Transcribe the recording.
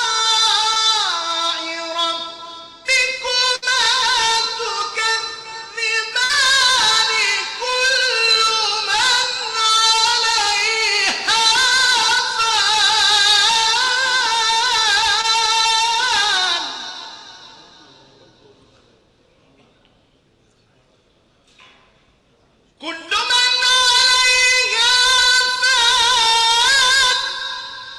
(no speech)